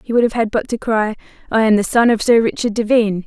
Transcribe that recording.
he would have had but to cry, "I am the son of Sir Richard Devine,"